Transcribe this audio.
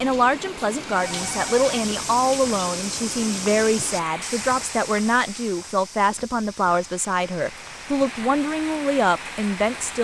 In a large and pleasant garden sat little Annie all alone, and she seemed very sad, for drops that were not dew fell fast upon the flowers beside her, who looked wonderingly up and bent still